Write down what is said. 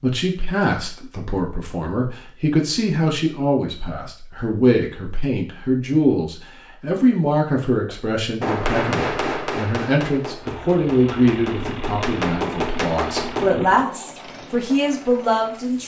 When she passed the poor performer, he could see how she always passed, her wig, her paint, her jewels, every mark of her expression impeccable, and her entrance accordingly greeted with the proper round of applause. For at last, for he is beloved and